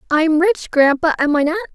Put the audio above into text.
I'm rich, Grandpa, am I not?